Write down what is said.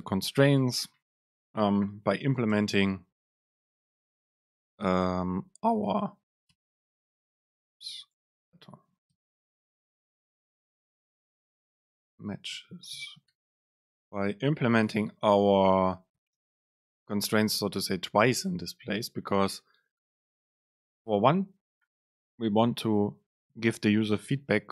constraints by implementing our matches. By implementing our constraints, so to say, twice in this place, because for one, we want to give the user feedback